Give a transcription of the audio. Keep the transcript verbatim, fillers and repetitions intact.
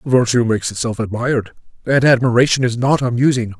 Virtue makes itself admired, and admiration is not amusing.